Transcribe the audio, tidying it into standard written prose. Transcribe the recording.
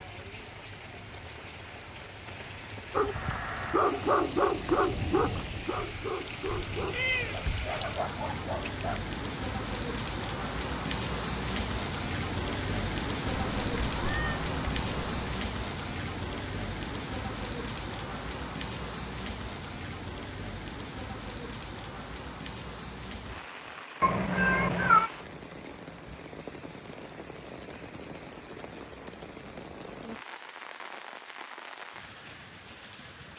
(no speech)